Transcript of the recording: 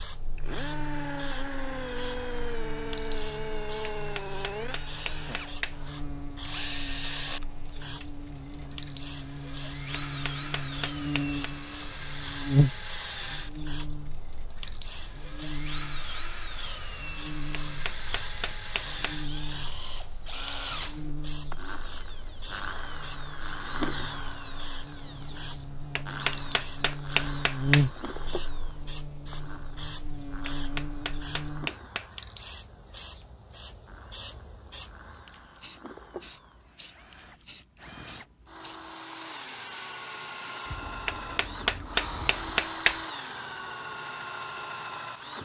(no speech)